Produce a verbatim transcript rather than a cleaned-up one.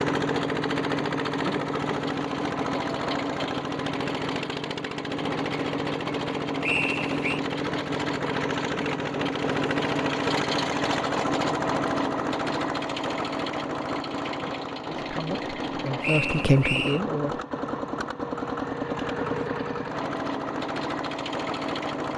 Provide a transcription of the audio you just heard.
First he came to the inn, or...